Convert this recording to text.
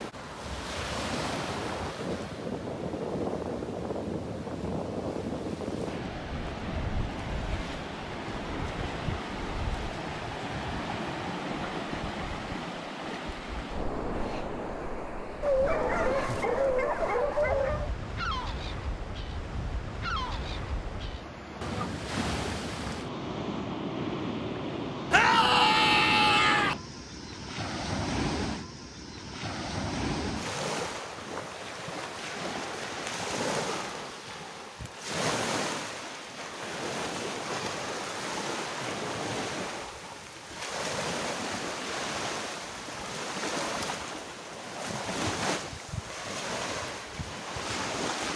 (no speech)